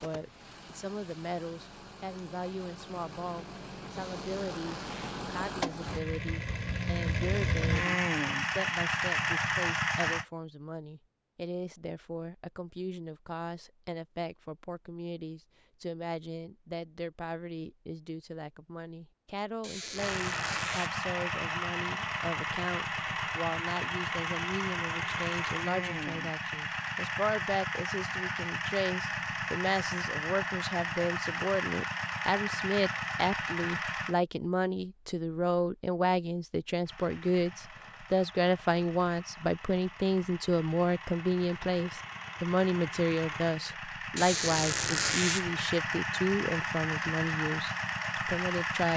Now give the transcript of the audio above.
but some of the metals having value in small bulk, salability, cognizability, and durability step by step displace other forms of money. It is, therefore, a confusion of cause and effect for poor communities to imagine that their poverty is due to lack of money. Cattle and slaves have served as money of account while not used as a medium of exchange in larger transactions. As far back as history can be traced, the masses of workers have been subordinate. Adam Smith aptly likened money to the road and wagons that transport goods, thus gratifying wants by putting things into a more convenient place. The money material thus, likewise, is easily shifted to and from its money use. Primitive tribes